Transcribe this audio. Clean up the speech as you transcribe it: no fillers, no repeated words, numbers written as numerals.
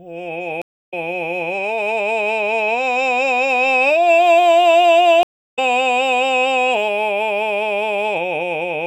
(no speech)